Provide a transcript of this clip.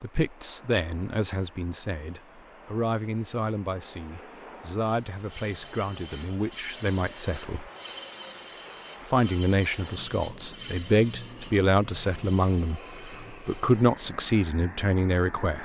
The Picts then, as has been said, arriving in this island by sea, desired to have a place granted them in which they might settle. Finding the nation of the Scots, they begged to be allowed to settle among them, but could not succeed in obtaining their request.